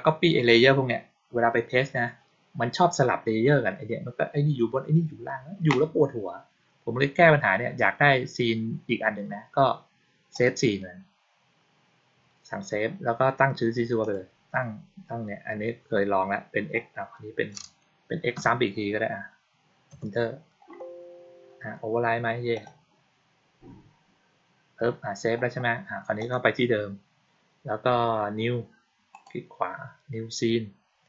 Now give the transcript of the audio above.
copy layer พวกเนี้ยเวลาไป paste นะมันชอบสลับ layer กันไอเนี่ยมันก็ไอนี่อยู่บนไอนี่อยู่ล่างอยู่แล้วปวดหัวผมเลยแก้ปัญหาเนี่ยอยากได้ซีนอีกอันหนึ่งนะก็เซฟซีนเลยสั่งเซฟแล้วก็ตั้งชื่อซีซัวไปเลยตั้งเนี่ยอันนี้เคยลองแล้วเป็น x อันนี้เป็น x ซ้ำอีกทีก็ได้enter override ไหมเย่เซฟแล้วใช่ไหมคราวนี้ก็ไปที่เดิมแล้วก็ new คลิกขวา new scene